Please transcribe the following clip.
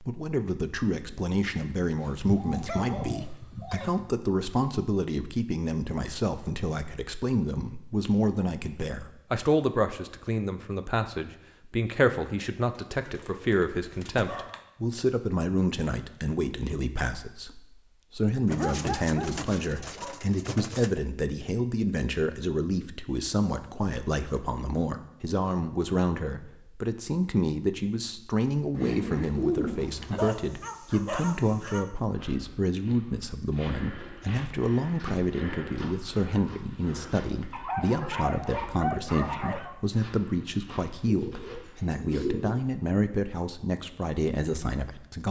But whatever the true explanation of Barrymore's movements might be, I felt that the responsibility of keeping them to myself until I could explain them was more than I could bear. I stole the brushes to clean them from the passage, being careful he should not detect it for fear of his contempt. "We'll sit up in my room tonight and wait until he passes." Sir Henry rubbed his hands with pleasure, and it was evident that he hailed the adventure as a relief to his somewhat quiet life upon the moor. His arm was round her, but it seemed to me that she was straining away from him with her face averted. He had come to offer apologies for his rudeness of the morning, and after a long private interview with Sir Henry in his study, the upshot of that conversation was that the breach is quite healed, and that we are to dine at Merripit House next Friday as a sign of it.